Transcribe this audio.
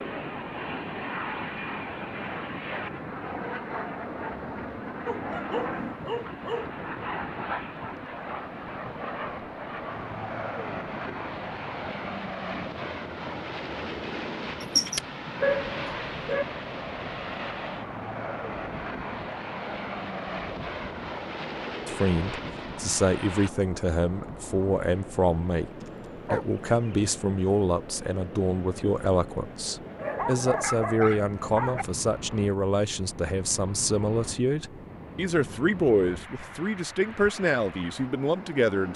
Friend to say everything to him for and from me. It will come best from your lips and adorned with your eloquence. Is it so very uncommon for such near relations to have some similitude? These are three boys with three distinct personalities who've been lumped together